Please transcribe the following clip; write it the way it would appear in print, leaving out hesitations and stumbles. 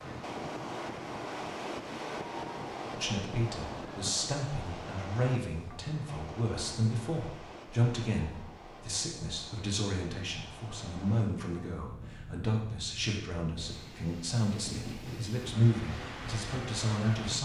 Fortunately, Peter was stamping and raving tenfold worse than before. Jumped again, the sickness of disorientation forcing a moan from the girl, and darkness shivered round us, looking soundlessly, his lips moving as he spoke to someone out of sight.